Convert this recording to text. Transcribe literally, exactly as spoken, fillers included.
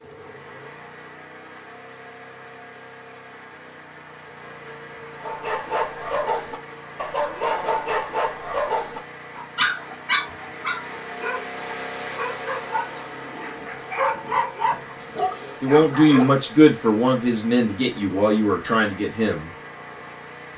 It won't do you much good for one of his men to get you while you are trying to get him.